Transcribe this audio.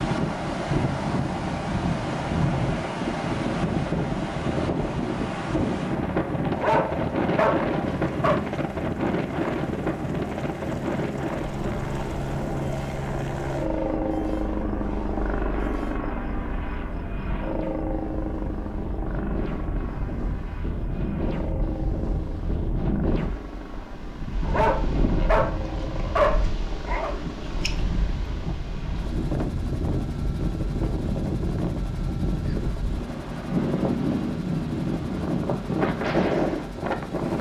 (no speech)